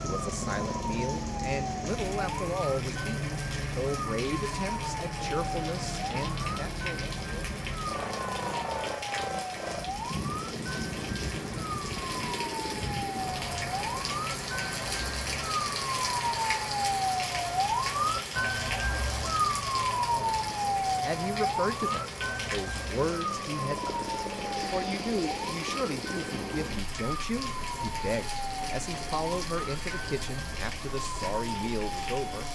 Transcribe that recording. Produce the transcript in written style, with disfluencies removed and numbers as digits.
was a silent meal, and little, after all, was eaten, though brave attempts at cheerfulness and naturalness. Had he referred to them, those words he had uttered? For you surely do forgive me, don't you? He begged, as he followed her into the kitchen after the sorry meal was over.